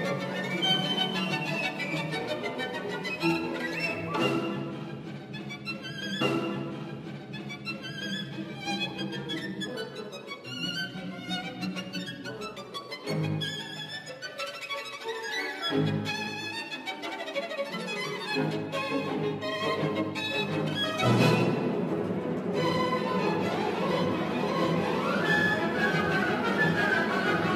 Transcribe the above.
(no speech)